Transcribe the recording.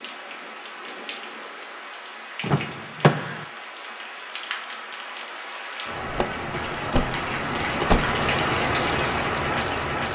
(no speech)